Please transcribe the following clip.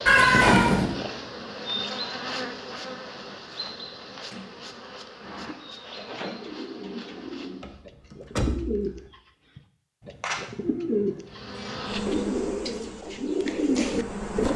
(no speech)